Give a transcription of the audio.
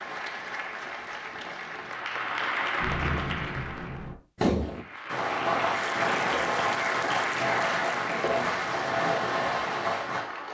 (no speech)